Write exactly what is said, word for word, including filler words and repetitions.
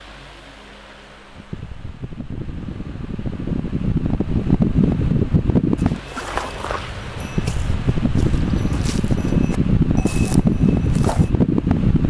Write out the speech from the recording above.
(no speech)